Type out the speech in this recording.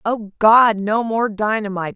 Oh God, no more dynamite.